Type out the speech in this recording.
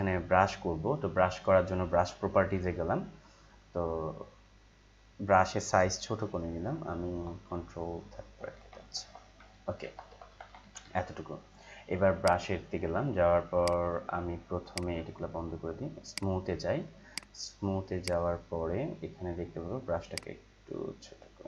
এখানে ব্রাশ করব। তো ব্রাশ করার জন্য ব্রাশ প্রপার্টিজে গেলাম, তো ব্রাশের সাইজ ছোট করে নিলাম, আমি কন্ট্রোল ওকে এতটুকু। এবার ব্রাশের দিকে গেলাম, যাওয়ার পর আমি প্রথমে এগুলো বন্ধ করে দিই, স্মুথে যাই। স্মুথে যাওয়ার পরে এখানে দেখতে পাবো ব্রাশটাকে একটু ছোট করে